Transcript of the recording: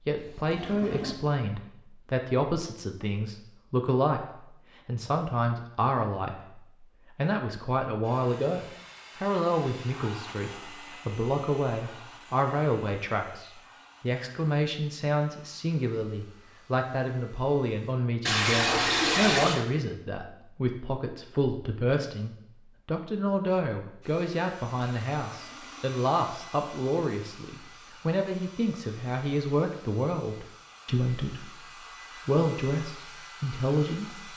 Yet Plato explained that the opposites of things look alike, and sometimes are alike, and that was quite a while ago. Parallel with Mickle Street, a block away, are railway tracks. The exclamation sounds singularly like that of Napoleon on meeting death. No wonder is it that, with pockets full to bursting, Dr. Nordau goes out behind the house and laughs uproariously whenever he thinks of how he has worked the world. Well dressed, intelligent,